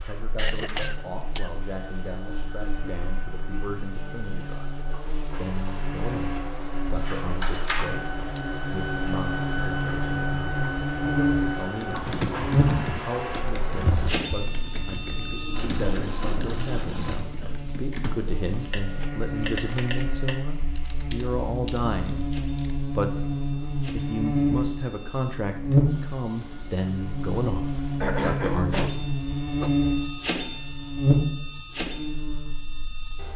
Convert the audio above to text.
Integer capacitor was kept off while jacking down the strap band for the conversion to cleaning drive. Then Dr. Arnold is dead? With my congratulations. I don't think I'll need it. I'll make note, but I couldn't get you together until heaven. Be good to him and let me visit him once in a while. We are all dying. But if you must have a contract to come, then go along, Dr. Arnold.